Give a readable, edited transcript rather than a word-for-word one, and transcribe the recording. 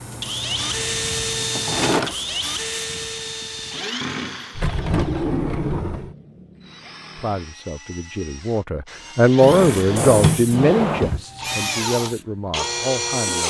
Applied himself to the chilly water, and moreover indulged in many jests and irrelevant remarks, all highly